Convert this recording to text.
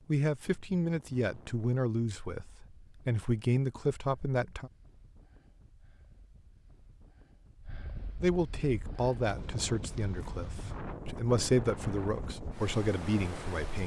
We have 15 minutes yet to win or lose with, and if we gain the cliff top in that time, they will take all that to search the undercliff. I must save that for the rooks, or she'll get a beating for my pain.